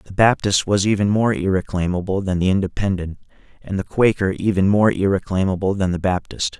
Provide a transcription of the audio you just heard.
The Baptist was even more irreclaimable than the Independent, and the Quaker even more irreclaimable than the Baptist.